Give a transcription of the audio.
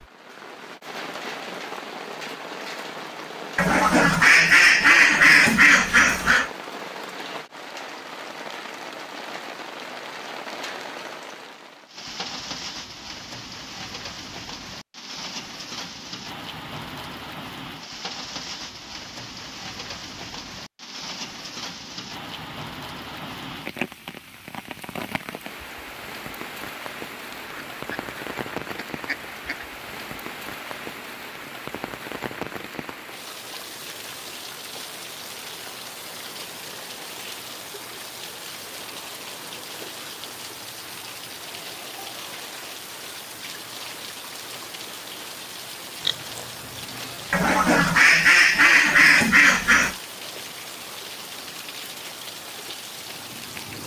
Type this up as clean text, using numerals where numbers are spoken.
(no speech)